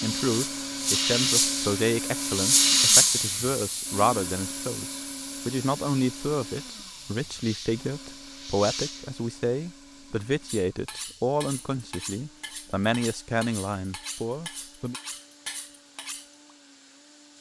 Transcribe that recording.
improved, his sense of prosaic excellence affected his verse rather than his prose, which is not only fervid, richly figured, poetic as we say, but vitiated all unconsciously by many a scanning line, for